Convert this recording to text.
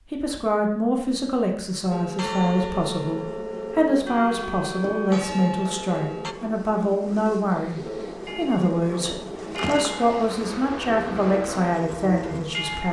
He prescribed more physical exercise as far as possible, and as far as possible less mental strain, and above all no worry. In other words, Scott was as much out of a Lex sciatic therapy as she's proud.